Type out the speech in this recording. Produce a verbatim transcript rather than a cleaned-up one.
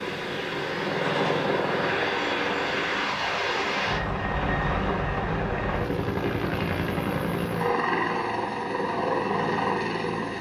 (no speech)